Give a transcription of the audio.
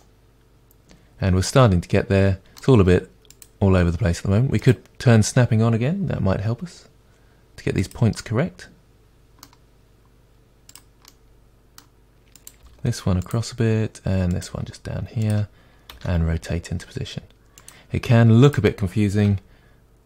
And we're starting to get there. It's all a bit all over the place at the moment. We could turn snapping on again. That might help us to get these points correct. This one across a bit, and this one just down here, and rotate into position. It can look a bit confusing,